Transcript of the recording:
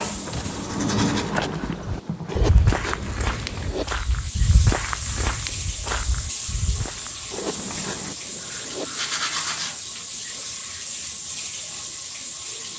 (no speech)